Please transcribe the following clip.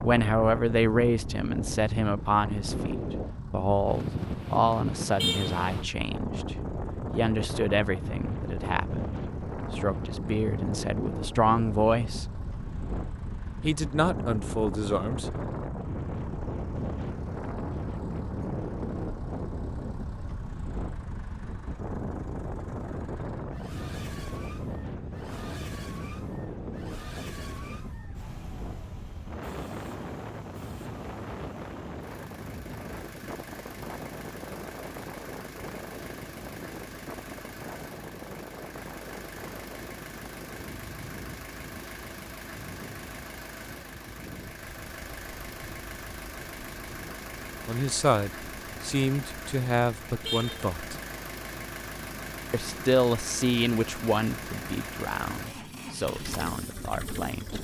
When, however, they raised him and set him upon his feet, behold, all on a sudden his eye changed. He understood everything that had happened, stroked his beard, and said with a strong voice, "He did not unfold his arms. On his side, seemed to have but one thought. There's still a sea in which one could be drowned, so soundeth our plaint.